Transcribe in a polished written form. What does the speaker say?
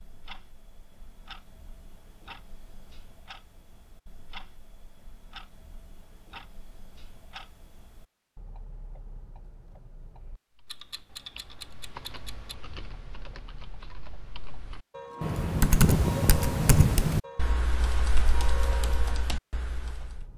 (no speech)